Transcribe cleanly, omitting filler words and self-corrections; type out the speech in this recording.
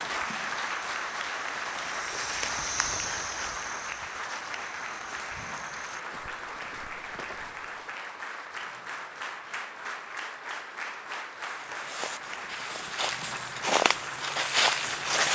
(no speech)